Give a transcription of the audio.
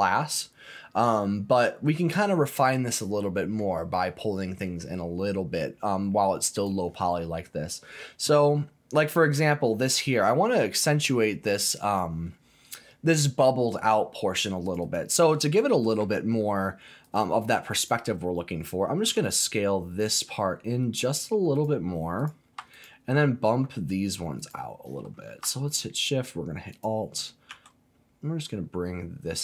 class. But we can kind of refine this a little bit more by pulling things in a little bit while it's still low poly like this. So like, for example, this here, I want to accentuate this, this bubbled out portion a little bit. So to give it a little bit more of that perspective we're looking for, I'm just going to scale this part in just a little bit more and then bump these ones out a little bit. So let's hit Shift. We're going to hit Alt. I'm just going to bring this